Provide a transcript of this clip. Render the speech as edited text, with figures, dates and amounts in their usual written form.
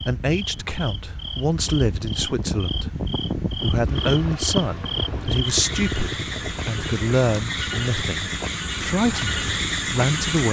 An aged count once lived in Switzerland, who had an only son, but he was stupid and could learn nothing. Frightened, he ran to the